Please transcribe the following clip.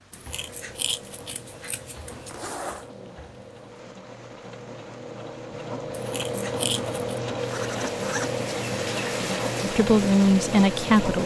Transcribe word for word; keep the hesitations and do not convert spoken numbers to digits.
Triple rings and a capital